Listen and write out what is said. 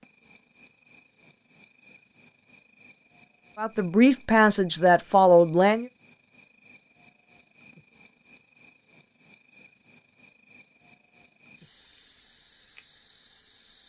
About the brief passage that followed, Lanyard